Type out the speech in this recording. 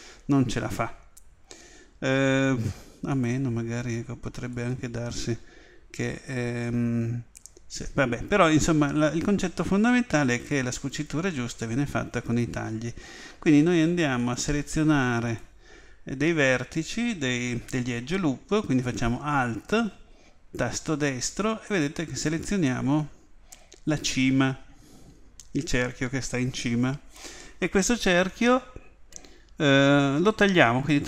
non ce la fa. A meno magari, ecco, potrebbe anche darsi che vabbè, però insomma il concetto fondamentale è che la scucitura giusta viene fatta con i tagli. Quindi noi andiamo a selezionare dei vertici, degli edge loop, quindi facciamo Alt, tasto destro, e vedete che selezioniamo la cima, il cerchio che sta in cima, e questo cerchio lo tagliamo, quindi